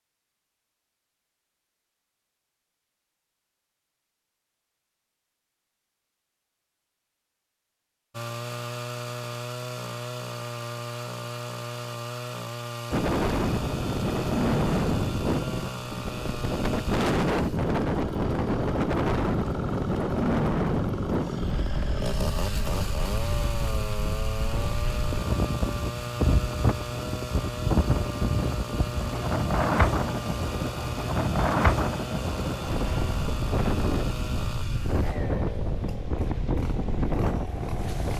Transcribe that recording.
(no speech)